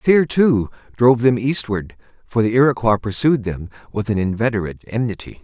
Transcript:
Fear, too, drove them eastward, for the Iroquois pursued them with an inveterate enmity.